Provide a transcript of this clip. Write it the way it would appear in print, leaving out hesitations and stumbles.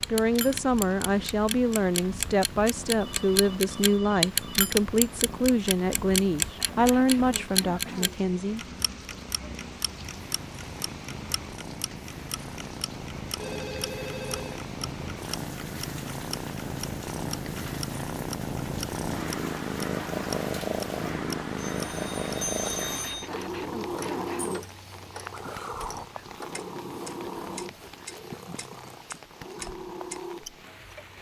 During the summer, I shall be learning step by step to live this new life in complete seclusion at Gleneesh. I learned much from Dr. Mackenzie.